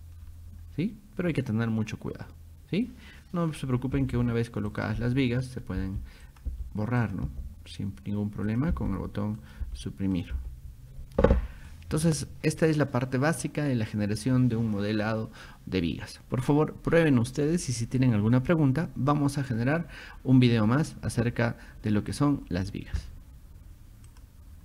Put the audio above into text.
¿sí? Pero hay que tener mucho cuidado, ¿sí? No se preocupen que una vez colocadas las vigas se pueden borrar, ¿no? Sin ningún problema con el botón suprimir. Entonces, esta es la parte básica de la generación de un modelado de vigas. Por favor, prueben ustedes y si tienen alguna pregunta, vamos a generar un video más acerca de lo que son las vigas.